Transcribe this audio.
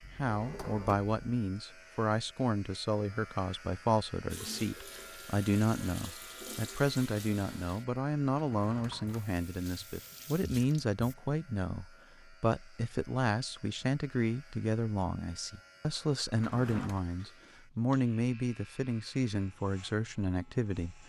How, or by what means, for I scorn to sully her cause by falsehood or deceit, I do not know. At present I do not know, but I am not alone or single-handed in this business. What it means I don't quite know, but if it lasts, we shan't agree together long, I see. Restless and ardent minds, morning may be the fitting season for exertion and activity,